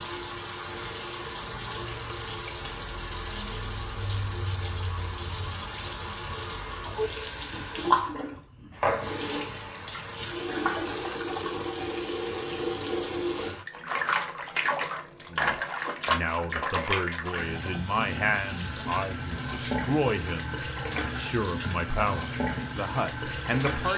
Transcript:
Now that the bird boy is in my hands, I will destroy him. I'm sure of my power. The hut and the party